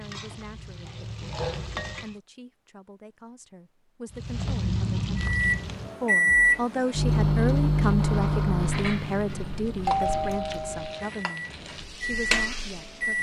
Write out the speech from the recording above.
was naturally good, and the chief trouble they caused her was the control of her temper. For, although she had early come to recognize the imperative duty of this branch of self-government, she was not yet perfect.